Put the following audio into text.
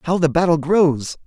how the battle grows.